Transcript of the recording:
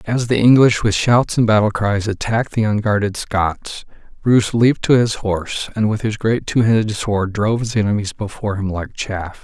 As the English with shouts and battle cries attacked the unguarded Scots, Bruce leaped to his horse, and with his great two-handed sword drove his enemies before him like chaff.